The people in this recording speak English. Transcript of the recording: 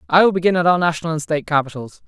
I will begin at our national and state capitals.